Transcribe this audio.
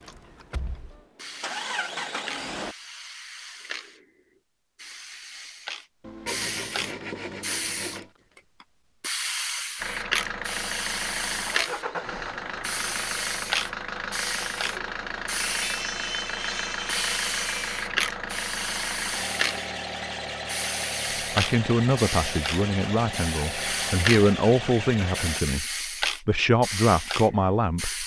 I came to another passage running at right angle, and here an awful thing happened to me. The sharp draft caught my lamp,